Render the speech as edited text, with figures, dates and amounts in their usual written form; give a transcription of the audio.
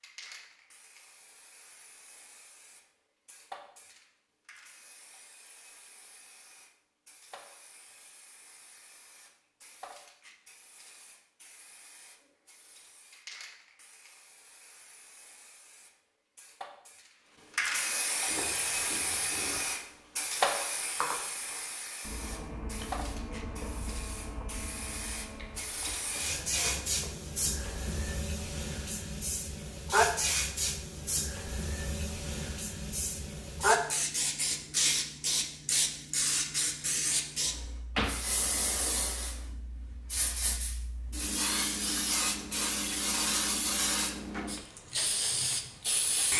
(no speech)